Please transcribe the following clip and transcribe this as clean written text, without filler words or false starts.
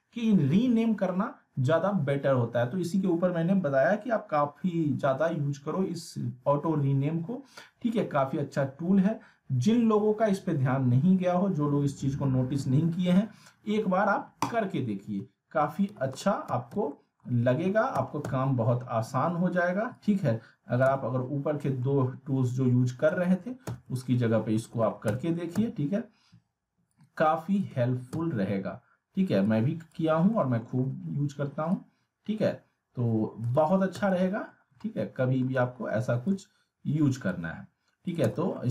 कि रीनेम करना ज्यादा बेटर होता है। तो इसी के ऊपर मैंने बताया कि आप काफी ज्यादा यूज करो इस ऑटो रीनेम को, ठीक है, काफी अच्छा टूल है। जिन लोगों का इस पे ध्यान नहीं गया हो, जो लोग इस चीज को नोटिस नहीं किए हैं, एक बार आप करके देखिए, काफी अच्छा आपको लगेगा, आपको काम बहुत आसान हो जाएगा, ठीक है। अगर ऊपर के 2 टूल्स जो यूज कर रहे थे उसकी जगह पे इसको आप करके देखिए, ठीक है, काफी हेल्पफुल रहेगा, ठीक है। मैं भी किया हूं और मैं खूब यूज करता हूं, ठीक है, तो बहुत अच्छा रहेगा, ठीक है। कभी भी आपको ऐसा कुछ यूज करना है, ठीक है, तो